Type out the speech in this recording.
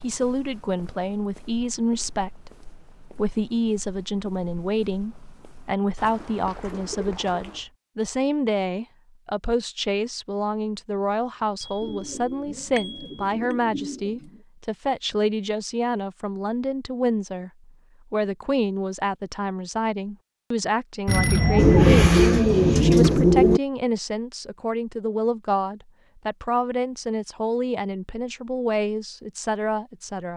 He saluted Gwynplaine with ease and respect, with the ease of a gentleman in waiting, and without the awkwardness of a judge. The same day, a post-chaise belonging to the royal household was suddenly sent by Her Majesty to fetch Lady Josiana from London to Windsor, where the Queen was at the time residing. She was acting like a great queen. She was protecting innocence according to the will of God, that providence in its holy and impenetrable ways, etc., etc.